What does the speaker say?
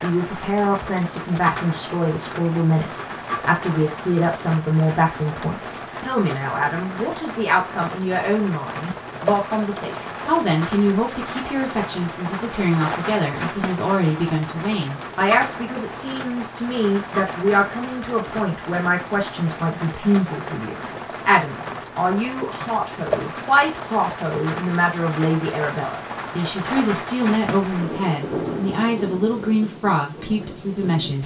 We will prepare our plans to combat and destroy this horrible menace, after we have cleared up some of the more baffling points. Tell me now, Adam, what is the outcome in your own mind of our conversation? How then can you hope to keep your affection from disappearing altogether if it has already begun to wane? I ask because it seems to me that we are coming to a point where my questions might be painful for you. Adam, are you heart-whole, quite heart-whole in the matter of Lady Arabella? She threw the steel net over his head, and the eyes of a little green frog peeped through the meshes.